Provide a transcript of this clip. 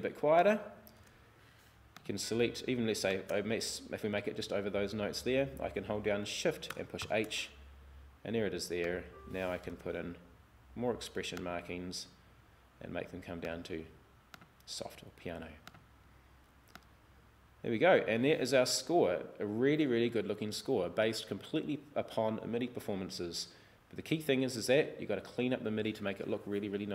A bit quieter. You can select, even let's say if we make it just over those notes there, I can hold down Shift and push H, and there it is there. Now I can put in more expression markings and make them come down to soft or piano. There we go, and there is our score, a really, really good looking score based completely upon MIDI performances. But the key thing is that you've got to clean up the MIDI to make it look really, really nice.